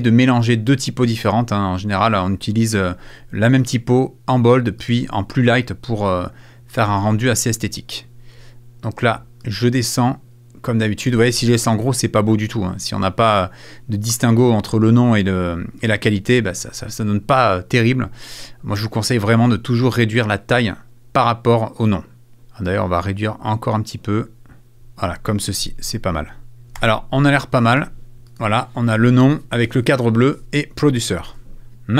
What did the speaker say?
de mélanger deux typos différentes. En général, on utilise la même typo en bold puis en plus light pour faire un rendu assez esthétique. Donc là, je descends comme d'habitude. Vous voyez, si je laisse en gros, c'est pas beau du tout. Si on n'a pas de distinguo entre le nom et la qualité, ça donne pas terrible. Moi, je vous conseille vraiment de toujours réduire la taille par rapport au nom. D'ailleurs, on va réduire encore un petit peu. Voilà, comme ceci, c'est pas mal. Alors, on a l'air pas mal. Voilà, on a le nom avec le cadre bleu et producer.